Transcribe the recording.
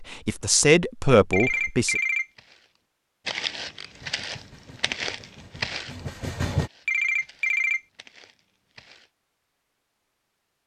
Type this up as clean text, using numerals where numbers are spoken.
if the said purple be...